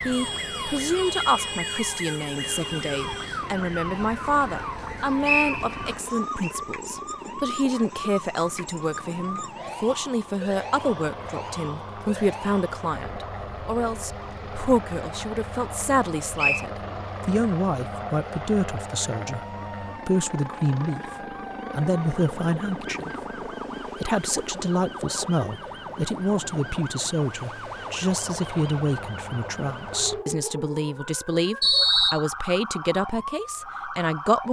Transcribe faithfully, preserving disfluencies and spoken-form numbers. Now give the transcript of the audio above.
He presumed to ask my Christian name the second day, and remembered my father, a man of excellent principles. But he didn't care for Elsie to work for him. Fortunately for her, other work dropped in once we had found a client. Or else, poor girl, she would have felt sadly slighted. The young wife wiped the dirt off the soldier, first with a green leaf, and then with her fine handkerchief. It had such a delightful smell that it was to the pewter soldier just as if he had awakened from a trance. Business to believe or disbelieve. I was paid to get up her case, and I got one.